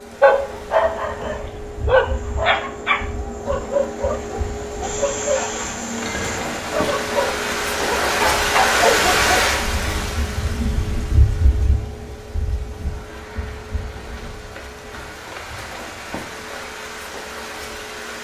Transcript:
(no speech)